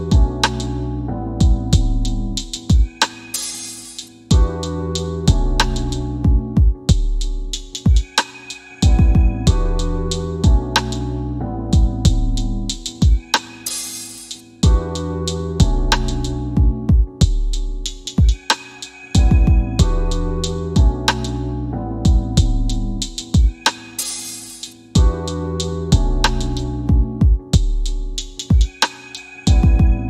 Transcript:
(no speech)